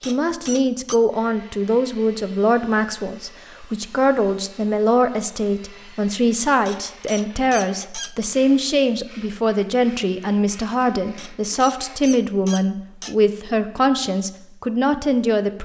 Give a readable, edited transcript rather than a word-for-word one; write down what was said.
He must needs go on to those woods of Lord Maxwell's, which girdled the Mellor estate on 3 sides, and terrors, the same shames before the gentry, and Mr. Harden, the soft timid woman with her conscience, could not endure the